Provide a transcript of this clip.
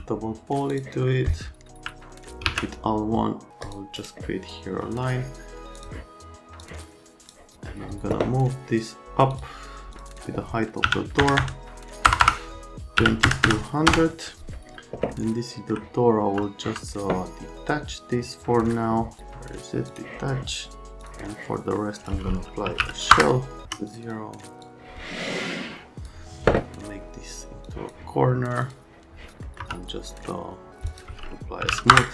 double poly to it. With Alt1, I'll just create here a line. And I'm gonna move this up with the height of the door, 2200. And this is the door. I will just detach this for now. Where is it? Detach. And for the rest, I'm gonna apply a shell 0. Make this into a corner and just apply a smooth